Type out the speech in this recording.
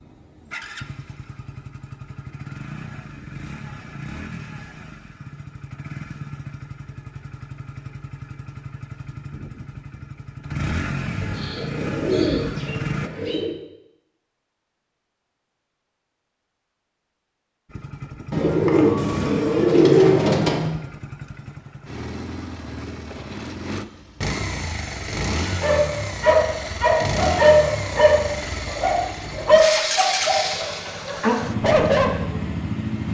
(no speech)